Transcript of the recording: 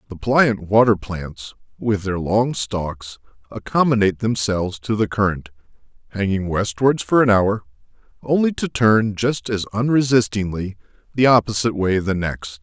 The pliant water plants, with their long stalks, accommodate themselves to the current, hanging westwards for an hour, only to turn just as unresistingly the opposite way the next.